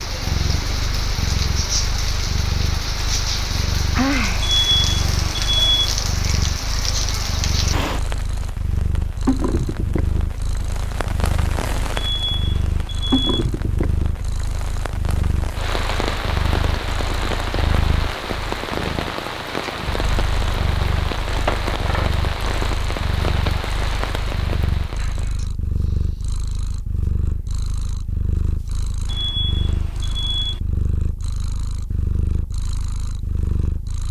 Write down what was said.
(no speech)